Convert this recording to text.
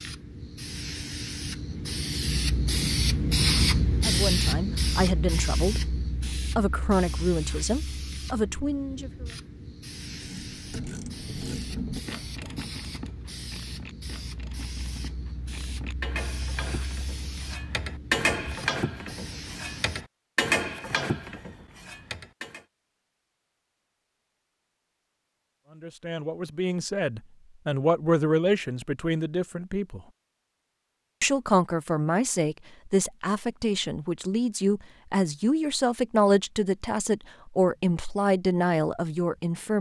At one time, I had been troubled, of a chronic rheumatism, of a twinge of... Understand what was being said, and what were the relations between the different people. You shall conquer for my sake this affectation which leads you, as you yourself acknowledge, to the tacit or implied denial of your infirmity.